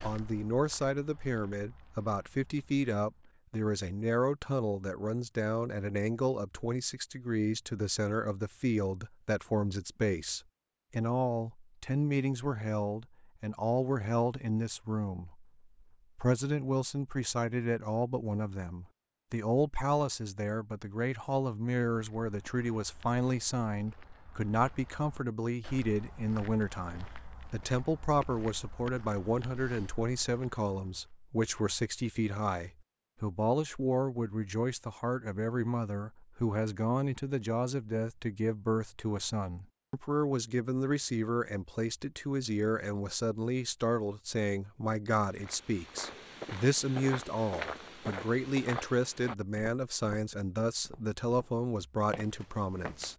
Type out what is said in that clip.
On the north side of the pyramid, about 50 feet up, there is a narrow tunnel that runs down at an angle of 26 degrees to the center of the field that forms its base. In all, 10 meetings were held, and all were held in this room. President Wilson presided at all but one of them. The old palace is there, but the great hall of mirrors where the treaty was finally signed could not be comfortably heated in the wintertime. The temple proper was supported by 127 columns, which were 60 feet high. To abolish war would rejoice the heart of every mother who has gone into the jaws of death to give birth to a son. The emperor was given the receiver and placed it to his ear and was suddenly startled, saying, "My God, it speaks." This amused all, but greatly interested the man of science, and thus the telephone was brought into prominence.